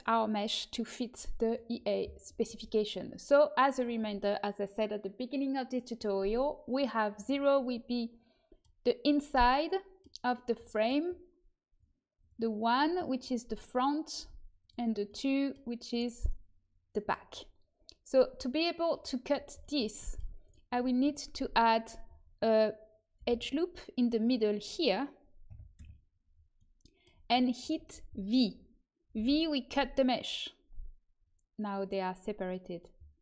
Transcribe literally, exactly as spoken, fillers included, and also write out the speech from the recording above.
our mesh to fit the E A specification. So as a reminder, as I said at the beginning of this tutorial, we have zero will be the inside of the frame, the one which is the front, and the two which is the back. So to be able to cut this, I will need to add a edge loop in the middle here and hit V. V, we cut the mesh. Now they are separated.